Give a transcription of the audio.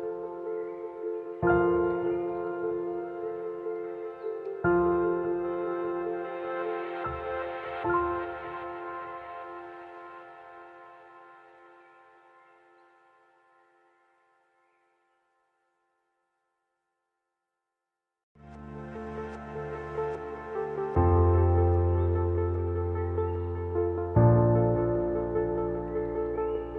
(no speech)